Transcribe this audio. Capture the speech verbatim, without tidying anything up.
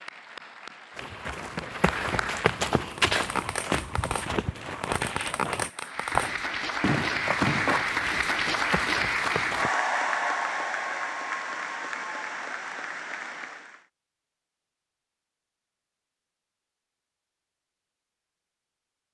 (no speech)